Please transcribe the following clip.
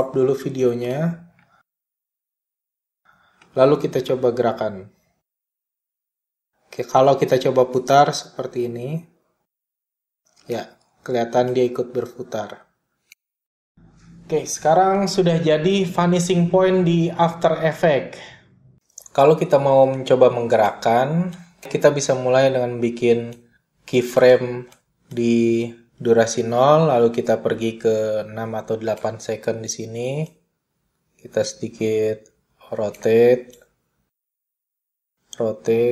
stop dulu videonya. Lalu kita coba gerakan. Oke, kalau kita coba putar seperti ini, ya, kelihatan dia ikut berputar. Oke, sekarang sudah jadi vanishing point di After Effects. Kalau kita mau mencoba menggerakkan, kita bisa mulai dengan bikin keyframe di durasi 0, lalu kita pergi ke 6 atau 8 second di sini. Kita sedikit rotate.